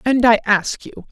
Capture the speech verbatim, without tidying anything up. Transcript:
And I ask you,